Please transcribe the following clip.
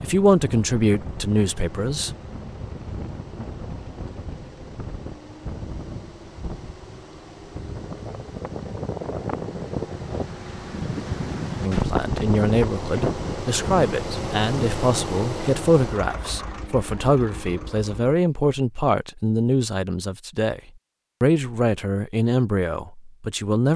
If you want to contribute to newspapers, plant in your neighborhood, describe it, and, if possible, get photographs, for photography plays a very important part in the news items of today. Great writer in embryo, but you will never